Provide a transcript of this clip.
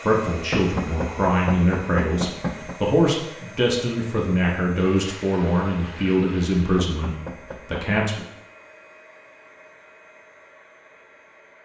Fretful children were crying in their cradles. The horse destined for the knacker dozed forlorn in the field of his imprisonment. The cats